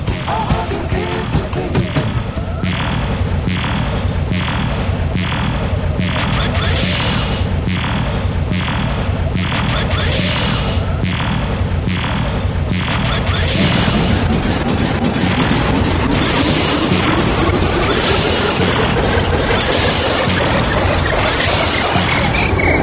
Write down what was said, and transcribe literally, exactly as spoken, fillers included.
(no speech)